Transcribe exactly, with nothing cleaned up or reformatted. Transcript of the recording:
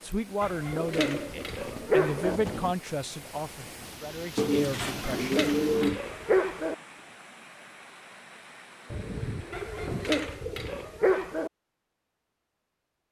Sweetwater noted in the vivid contrast it offered to Frederick's air of suppression.